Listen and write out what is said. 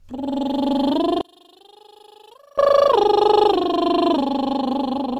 (no speech)